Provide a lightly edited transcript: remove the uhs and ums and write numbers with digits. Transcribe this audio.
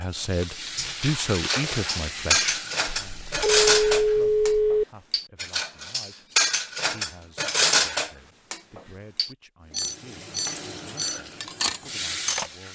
has said, "Whoso eateth my flesh hath everlasting life." He has also said, "The bread which I will give is nothing for the life of the world."